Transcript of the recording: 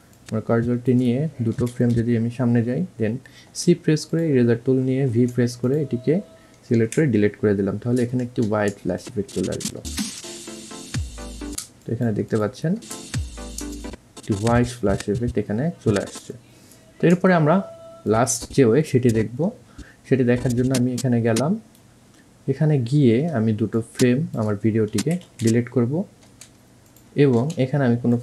আমরা কার্সরটি নিয়ে দুটো ফ্রেম যদি আমি সামনে যাই, দেন সি প্রেস করে ইরেজার টুল নিয়ে ভি প্রেস করে এটিকে সিলেক্ট করে ডিলিট করে দিলাম, তাহলে এখানে একটি হোয়াইট ফ্ল্যাশ ইফেক্ট চলে আসলো। তো এখানে দেখতে পাচ্ছেন একটি হোয়াইট ফ্ল্যাশ ইফেক্ট এখানে চলে আসছে। তো এরপরে আমরা লাস্ট যে ওয়ে সেটি দেখব। সেটি দেখার জন্য আমি এখানে গেলাম, এখানে গিয়ে আমি দুটো ফ্রেম আমার ভিডিওটিকে ডিলিট করব এবং এখানে আমি কোনো